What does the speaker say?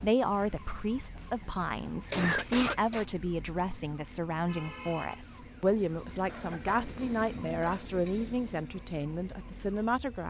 They are the priests of pines and seem ever to be addressing the surrounding forest. William, it was like some ghastly nightmare after an evening's entertainment at the Cinematograph.